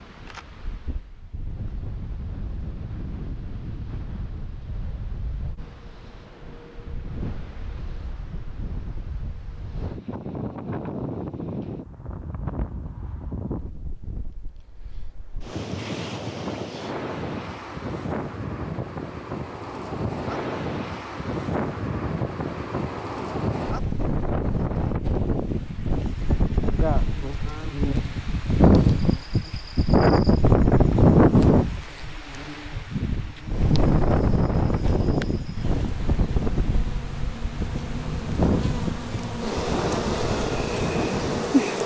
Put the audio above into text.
(no speech)